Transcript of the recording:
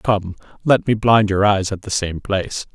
Come, let me blind your eyes at the same place.